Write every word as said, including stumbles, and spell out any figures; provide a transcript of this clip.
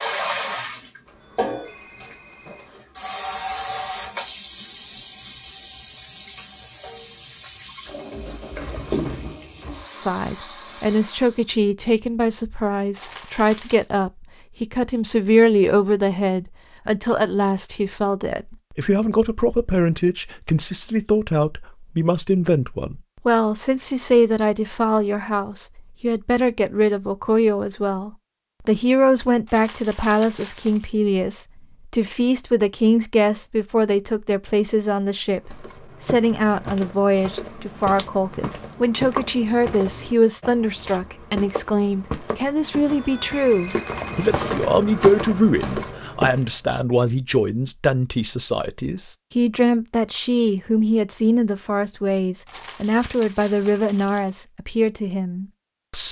Sighed, and as Chokichi, taken by surprise, tried to get up, he cut him severely over the head, until at last he fell dead. If you haven't got a proper parentage, consistently thought out, we must invent one. Well, since you say that I defile your house, you had better get rid of Okoyo as well. The heroes went back to the palace of King Peleus to feast with the king's guests before they took their places on the ship, setting out on the voyage to far Colchis. When Chokichi heard this, he was thunderstruck and exclaimed, "Can this really be true?" He lets the army go to ruin. I understand why he joins Dante societies. He dreamt that she, whom he had seen in the forest ways, and afterward by the river Anaris, appeared to him.